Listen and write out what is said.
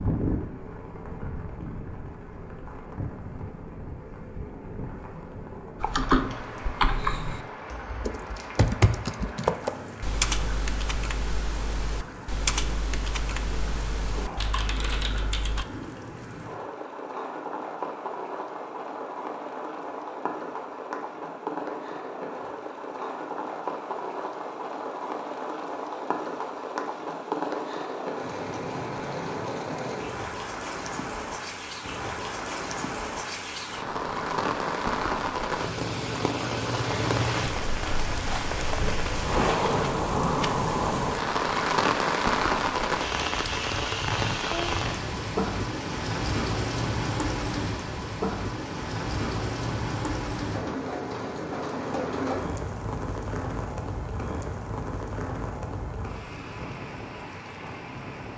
(no speech)